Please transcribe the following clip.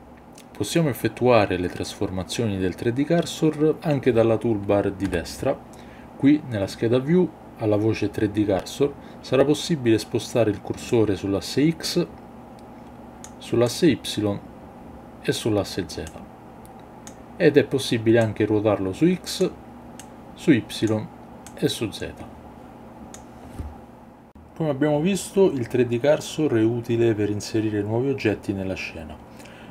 Possiamo effettuare le trasformazioni del 3D Cursor anche dalla toolbar di destra. Qui nella scheda View, alla voce 3D Cursor, sarà possibile spostare il cursore sull'asse X, sull'asse Y e sull'asse Z. Ed è possibile anche ruotarlo su X, su Y e su Z. Come abbiamo visto, il 3D Cursor è utile per inserire nuovi oggetti nella scena.